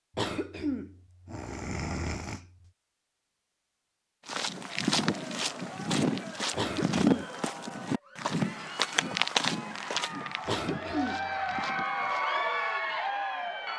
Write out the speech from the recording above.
(no speech)